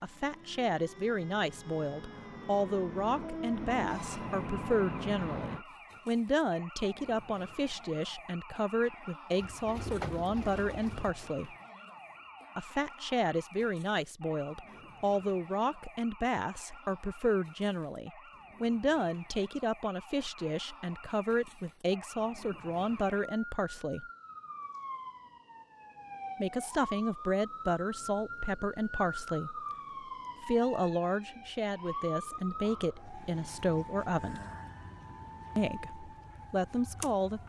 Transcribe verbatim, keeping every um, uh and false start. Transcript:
A fat shad is very nice boiled, although rock and bass are preferred generally. When done, take it up on a fish dish and cover it with egg sauce or drawn butter and parsley. A fat shad is very nice boiled, although rock and bass are preferred generally. When done, take it up on a fish dish and cover it with egg sauce or drawn butter and parsley. Make a stuffing of bread, butter, salt, pepper, and parsley. Fill a large shad with this and bake it in a stove or oven. Egg. Let them scald